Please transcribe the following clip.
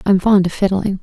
I'm fond of fiddling.